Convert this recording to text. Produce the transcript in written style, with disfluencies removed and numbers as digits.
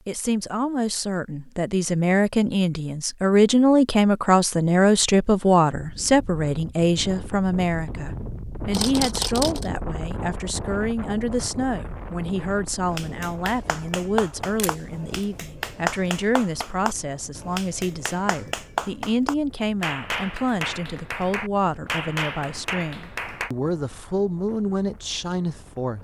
It seems almost certain that these American Indians originally came across the narrow strip of water separating Asia from America, and he had strolled that way after scurrying under the snow when he heard Solomon Owl laughing in the woods earlier in the evening. After enduring this process as long as he desired, the Indian came out and plunged into the cold water of a nearby stream. Were the full moon when it shineth forth,